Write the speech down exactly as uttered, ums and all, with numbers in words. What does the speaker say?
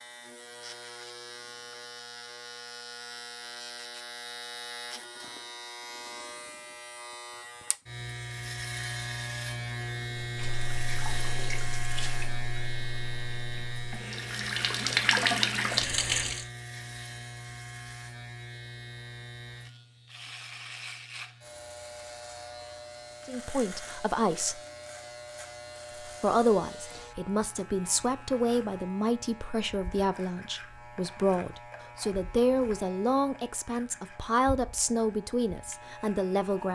Point of ice, for otherwise it must have been swept away by the mighty pressure of the avalanche, was broad, so that there was a long expanse of piled up snow between us and the level ground.